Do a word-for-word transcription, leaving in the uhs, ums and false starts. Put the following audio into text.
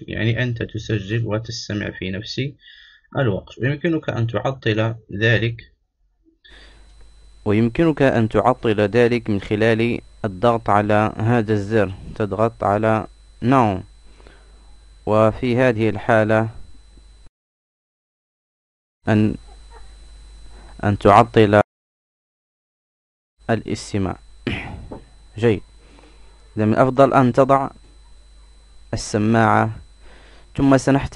يعني أنت تسجل وتستمع في نفس الوقت. ويمكنك أن تعطل ذلك ويمكنك أن تعطل ذلك من خلال الضغط على هذا الزر، تضغط على نو، وفي هذه الحالة أن أن تعطل الاستماع. جيد، من الأفضل أن تضع السماعة، ثم سنحتاج